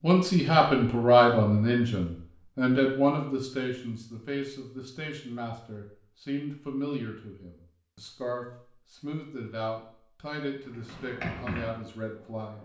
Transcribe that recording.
Once he happened to ride on an engine, and at one of the stations the face of the station master seemed familiar to him. The scarf, smoothed it out, tied it to the stick that hung out his red flag.